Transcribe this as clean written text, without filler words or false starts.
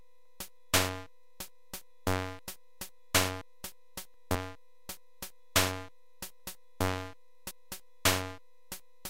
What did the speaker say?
(no speech)